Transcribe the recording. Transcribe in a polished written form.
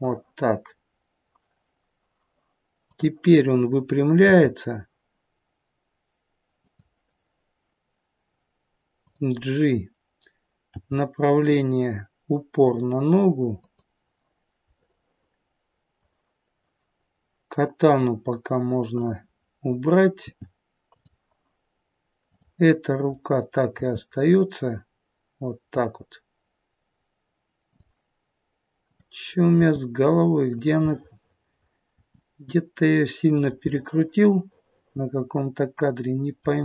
Вот так. Теперь он выпрямляется. G. Направление упор на ногу. Катану пока можно убрать. Эта рука так и остается. Вот так вот. Что у меня с головой? Где она? Где-то я ее сильно перекрутил на каком-то кадре, не пойму.